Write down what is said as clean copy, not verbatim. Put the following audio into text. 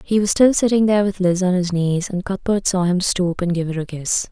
He was still sitting there with Liz on his knees, and Cuthbert saw him stoop and give her a kiss.